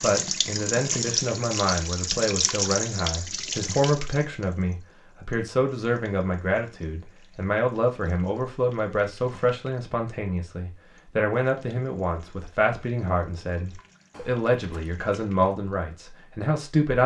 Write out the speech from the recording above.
But, in the then condition of my mind, where the play was still running high, his former protection of me appeared so deserving of my gratitude, and my old love for him overflowed my breast so freshly and spontaneously, that I went up to him at once, with a fast-beating heart, and said, "Illegibly your cousin Malden writes, and how stupid